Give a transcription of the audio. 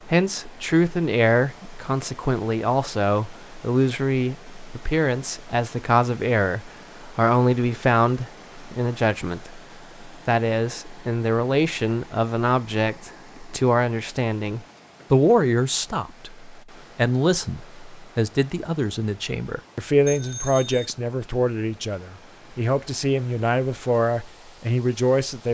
Hence, truth and error, consequently also, illusory appearance as the cause of error, are only to be found in a judgment, that is, in the relation of an object to our understanding. The warriors stopped and listened, as did the others in the chamber. Their feelings and projects never thwarted each other. He hoped to see him united with Flora, and he rejoiced that they